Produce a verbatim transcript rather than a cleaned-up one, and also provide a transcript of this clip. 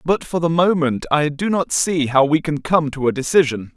But for the moment, I do not see how we can come to a decision.